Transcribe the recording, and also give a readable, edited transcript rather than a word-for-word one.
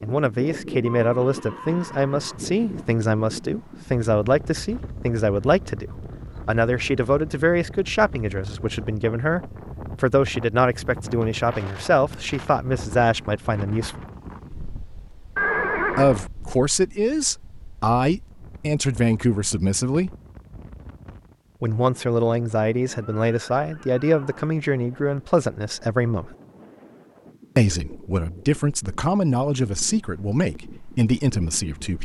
In one of these, Katie made out a list of things I must see, things I must do, things I would like to see, things I would like to do. Another she devoted to various good shopping addresses which had been given her. For though she did not expect to do any shopping herself, she thought Mrs. Ashe might find them useful. Of course it is, answered Vancouver submissively. When once her little anxieties had been laid aside, the idea of the coming journey grew in pleasantness every moment. Amazing what a difference the common knowledge of a secret will make in the intimacy of two people.